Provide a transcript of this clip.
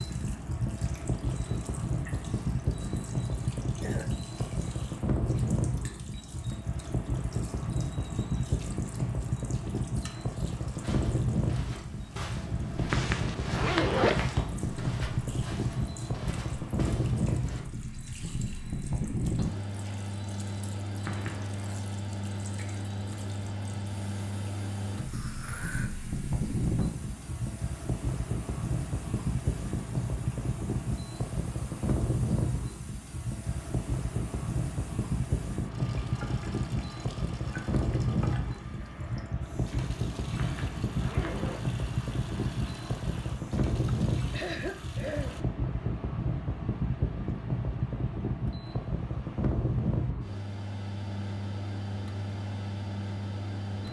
(no speech)